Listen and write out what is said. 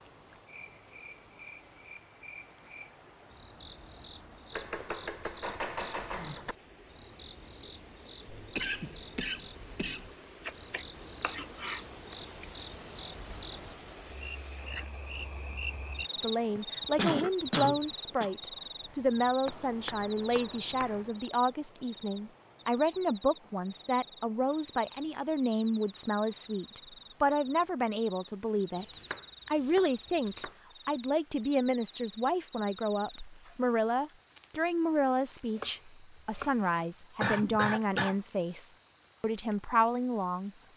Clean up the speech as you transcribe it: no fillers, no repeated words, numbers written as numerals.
The lane like a wind-blown sprite through the mellow sunshine and lazy shadows of the August evening. I read in a book once that a rose by any other name would smell as sweet, but I've never been able to believe it. I really think I'd like to be a minister's wife when I grow up. Marilla. During Marilla's speech, a sunrise had been dawning on Anne's face. Noted him prowling along,